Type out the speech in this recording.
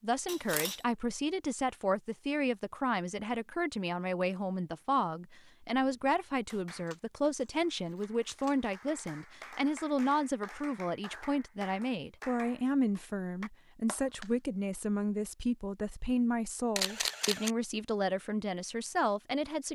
Thus encouraged, I proceeded to set forth the theory of the crime as it had occurred to me on my way home in the fog, and I was gratified to observe the close attention with which Thorndyke listened, and his little nods of approval at each point that I made. For I am infirm, and such wickedness among this people doth pain my soul. Evening received a letter from Dennis herself, and it had